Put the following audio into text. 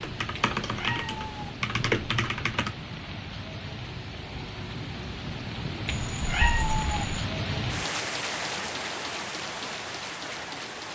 (no speech)